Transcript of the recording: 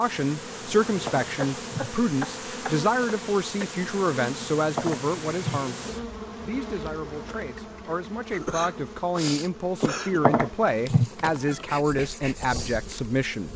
Caution, circumspection, prudence, desire to foresee future events so as to avert what is harmful. These desirable traits are as much a product of calling the impulse of fear into play as is cowardice and abject submission.